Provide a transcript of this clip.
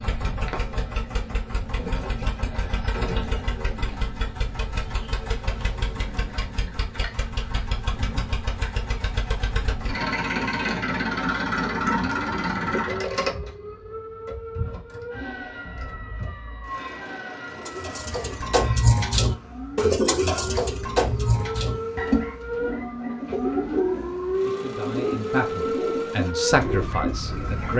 and sacrifice the great